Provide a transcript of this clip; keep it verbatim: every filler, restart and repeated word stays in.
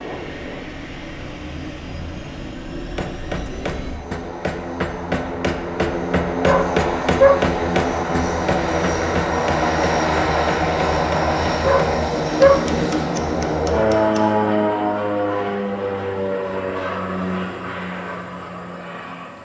(no speech)